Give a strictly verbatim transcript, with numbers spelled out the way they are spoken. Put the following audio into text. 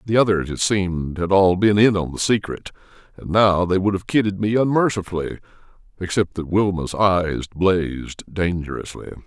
The others, it seemed, had all been in on the secret, and now they would have kidded me unmercifully, except that Wilma's eyes blazed dangerously.